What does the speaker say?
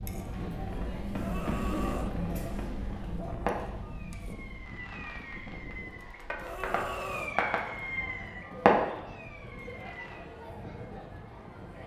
(no speech)